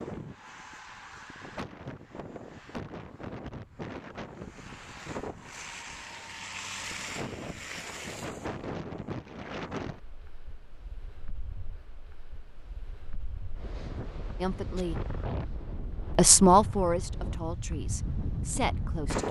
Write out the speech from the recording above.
Triumphantly, a small forest of tall trees set close together.